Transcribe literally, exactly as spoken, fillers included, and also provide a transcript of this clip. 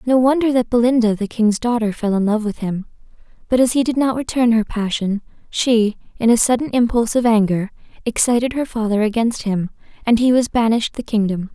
No wonder that Belinda, the king's daughter, fell in love with him. But as he did not return her passion, she, in a sudden impulse of anger, excited her father against him, and he was banished the kingdom.